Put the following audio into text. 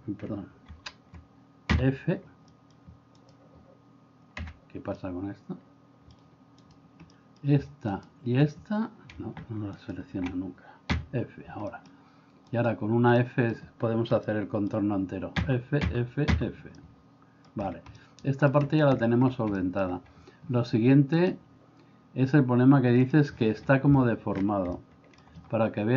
perdón, F. ¿Qué pasa con esto? Esta y esta no la selecciono nunca. F ahora. Y ahora con una F podemos hacer el contorno entero. F, F, F. Vale. Esta parte ya la tenemos solventada. Lo siguiente es el problema que dices que está como deformado. Para que veas